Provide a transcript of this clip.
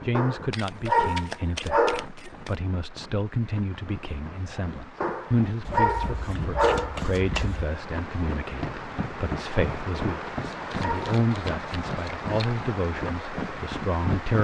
James could not be king in effect, but he must still continue to be king in semblance. Tuned his priests for comfort, prayed, confessed, and communicated, but his faith was weak, and he owned that, in spite of all his devotions, the strong,